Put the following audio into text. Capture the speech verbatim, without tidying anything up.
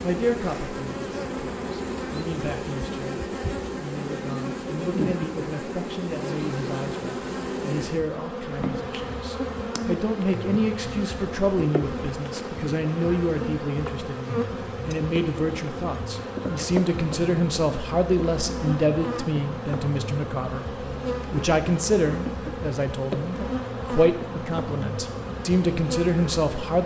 My dear Copperfield, leaning back in his chair, when they were gone, and looking at me with an affection that made his eyes red, and his hair all trimmed as it shows, I don't make any excuse for troubling you with business, because I know you are deeply interested in me, and it may divert your thoughts. He seemed to consider himself hardly less indebted to me than to Mister Micawber, which I consider, as I told him, quite a compliment. Seemed to consider himself hardly